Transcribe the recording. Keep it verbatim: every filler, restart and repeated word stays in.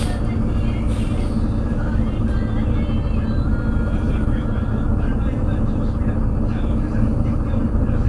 (no speech)